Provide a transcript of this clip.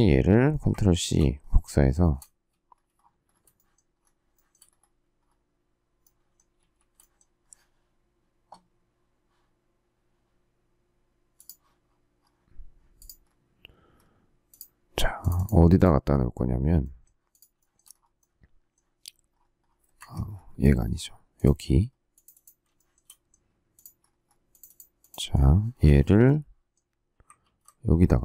얘를 컨트롤 C 복사해서 자, 어디다 갖다 놓을 거냐면 얘가 아니죠. 여기. 자, 얘를 여기다가